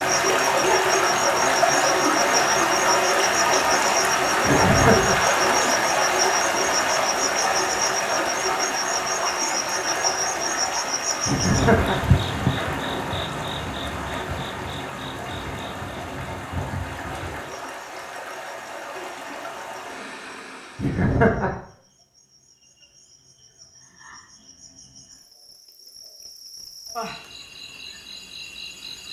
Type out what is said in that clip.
(no speech)